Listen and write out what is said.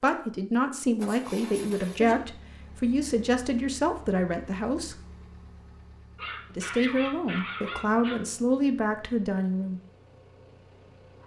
but it did not seem likely that you would object, for you suggested yourself that I rent the house. To stay here alone. The Cloud went slowly back to the dining room.